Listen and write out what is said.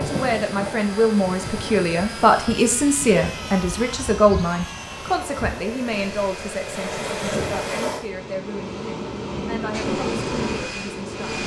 Aware that my friend Wilmore is peculiar, but he is sincere and as rich as a gold mine. Consequently, he may indulge his eccentricities without any fear of their ruining him, and I have promised to leave his instructions.